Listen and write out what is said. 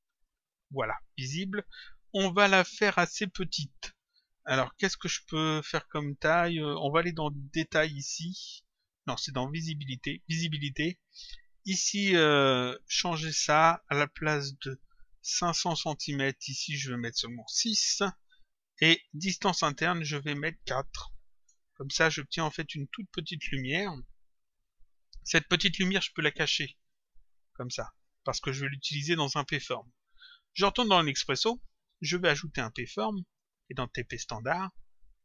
Voilà, visible. On va la faire assez petite. Alors, qu'est-ce que je peux faire comme taille? On va aller dans détail ici. Non, c'est dans visibilité. Visibilité. Ici, changer ça à la place de 500 cm. Ici, je vais mettre seulement 6. Et distance interne, je vais mettre 4. Comme ça, j'obtiens en fait une toute petite lumière. Cette petite lumière, je peux la cacher. Comme ça. Parce que je vais l'utiliser dans un P-Form. Je retourne dans l'Expresso. Je vais ajouter un P-Form. Et dans TP standard,